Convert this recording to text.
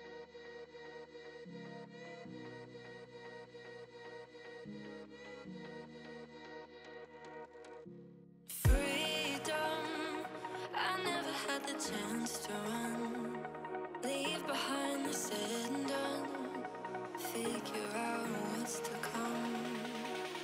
Had the chance to run, leave behind the said and done, figure out what's to come.